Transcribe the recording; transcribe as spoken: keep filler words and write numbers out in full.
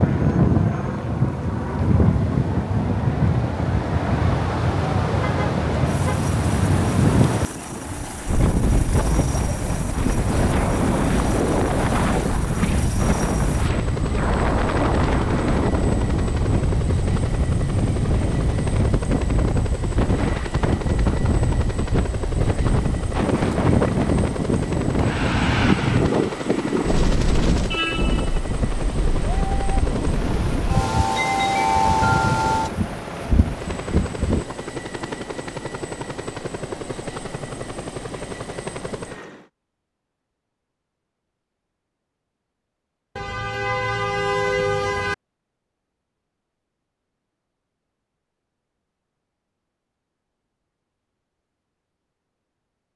(no speech)